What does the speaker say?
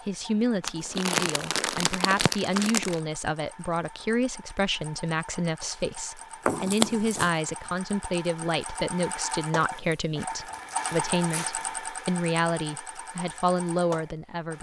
His humility seemed real, and perhaps the unusualness of it brought a curious expression to Maxineff's face, and into his eyes a contemplative light that Noakes did not care to meet. Of attainment, in reality, I had fallen lower than ever